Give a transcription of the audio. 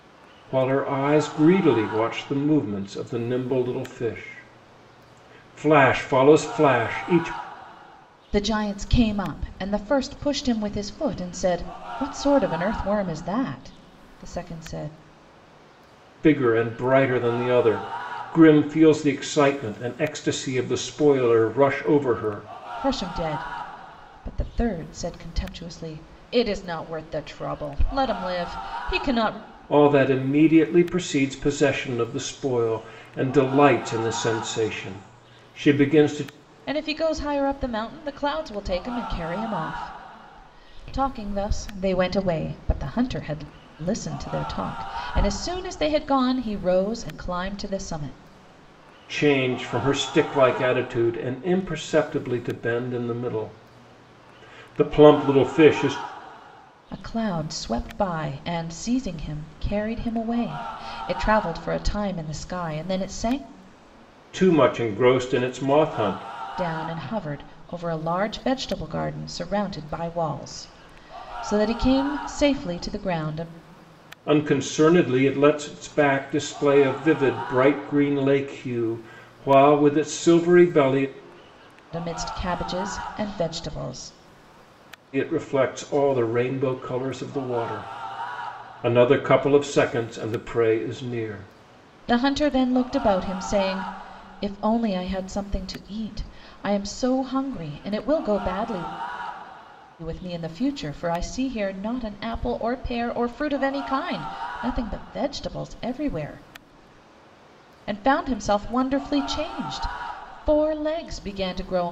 while her eyes greedily watch the movements of the nimble little fish. Flash follows flash, each... The giants came up, and the first pushed him with his foot and said, "What sort of an earthworm is that?" The second said, "Bigger and brighter than the other." Grim feels the excitement and ecstasy of the spoiler rush over her. "Crush him dead." But the third said contemptuously, "It is not worth the trouble. Let him live. He cannot..." All that immediately precedes possession of the spoil and delights in the sensation. She begins to... "And if he goes higher up the mountain, the clouds will take him and carry him off." Talking thus, they went away, but the hunter had listened to their talk, and as soon as they had gone, he rose and climbed to the summit. Change from her stick-like attitude and imperceptibly to bend in the middle. The plump little fish is... A cloud swept by and, seizing him, carried him away. It traveled for a time in the sky, and then it sank, too much engrossed in its moth hunt, down and hovered over a large vegetable garden surrounded by walls, so that he came safely to the ground. Unconcernedly it lets its back display a vivid bright green lake hue, while with its silvery belly, amidst cabbages and vegetables, it reflects all the rainbow colors of the water. Another couple of seconds and the prey is near. The hunter then looked about him, saying, "If only I had something to eat. I am so hungry, and it will go badly with me in the future, for I see here not an apple or pear or fruit of any kind, nothing but vegetables everywhere," and found himself wonderfully changed. 4 legs began to grow